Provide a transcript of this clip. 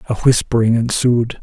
A whispering ensued.